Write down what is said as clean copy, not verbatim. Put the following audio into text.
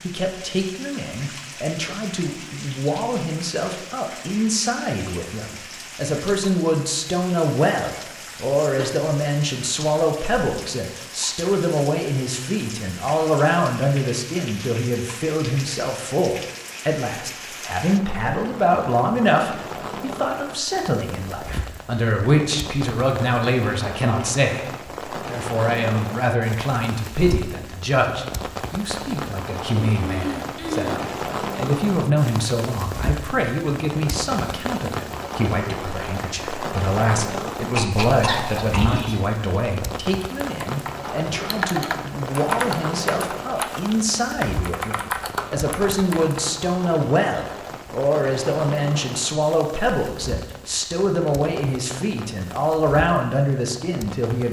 He kept taking them in and tried to wall himself up inside with them, as a person would stone a well, or as though a man should swallow pebbles and stow them away in his feet and all around under the skin till he had filled himself full. At last, having paddled about long enough, he thought of settling in life. Under which Peter Rugg now labors I cannot say. Therefore I am rather inclined to pity than to judge. You speak like a humane man, said I, and if you have known him so long, I pray you will give me some account of him. He wiped it with a handkerchief, but alas, it was blood that would not be wiped away. Taking them in and tried to wall himself up inside with them, as a person would stone a well, or as though a man should swallow pebbles and stow them away in his feet and all around under the skin till he had